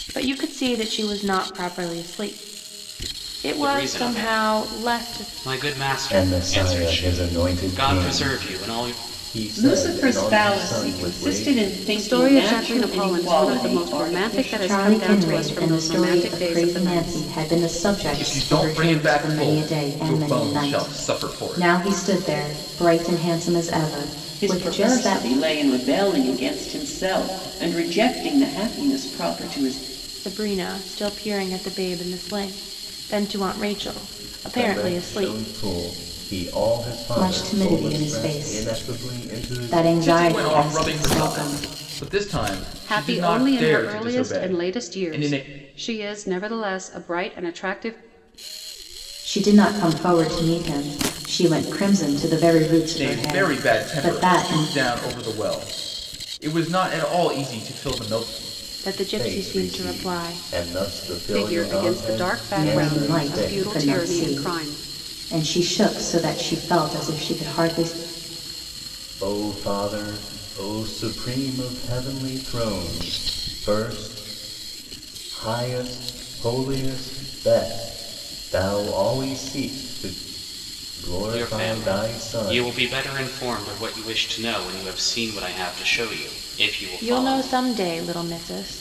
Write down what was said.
but you could see that she was not properly asleep. It was somehow left. My good master, and Messiah, his anointed God king. Preserve you and all your... Lucifer's fallacy consisted in thinking the story of Katrina Poland is one of the most romantic that has come down to us from those romantic days of the Nancy had been the subject if you don't bring it back for many a day and many a night. Suffer for it. Now he stood there, bright and handsome as ever. His perversity lay in rebelling against himself and rejecting the happiness proper to his... Sabrina, still peering at the babe in the sling, then to Aunt Rachel, apparently asleep. Much timidity in his face. That anxiety as his welcome. But this time, happy only in her earliest and latest years, she is nevertheless a bright and attractive... She did not come forward to meet him. She went crimson to the very roots of her hair. Very bad temper oozed down over the well. It was not at all easy to fill the milk. That the gypsy seemed to reply. Figure against the dark background of feudal tyranny and crime. And she shook so that she felt as if she could hardly... O Father, O Supreme of heavenly thrones, first, highest, holiest, best, thou always seekst to glorify thy Son. You will be better informed of what you wish to know when you have seen what I have to show you, if you will follow. You'll know someday, little missus.